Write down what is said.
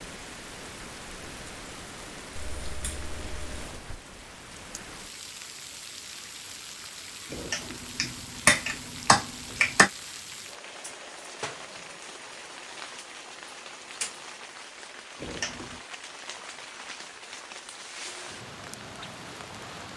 (no speech)